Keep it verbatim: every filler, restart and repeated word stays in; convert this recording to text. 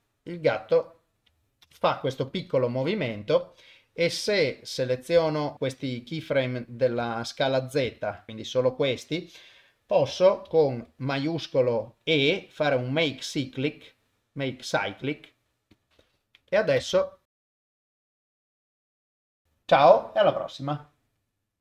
il gatto fa questo piccolo movimento e se seleziono questi keyframe della scala Z, quindi solo questi, posso con maiuscolo E fare un make cyclic, make cyclic, e adesso ciao e alla prossima!